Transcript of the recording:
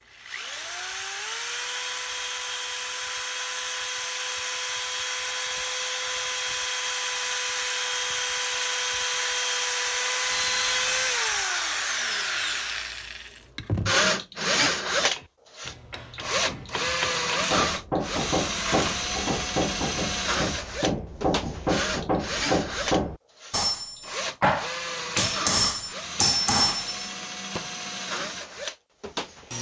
(no speech)